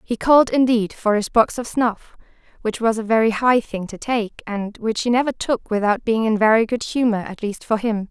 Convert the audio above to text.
He called indeed for his box of snuff, which was a very high thing to take, and which he never took without being in very good humour, at least for him.